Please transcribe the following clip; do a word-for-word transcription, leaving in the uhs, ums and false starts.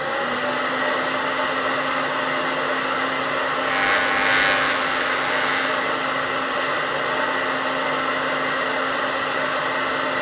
(no speech)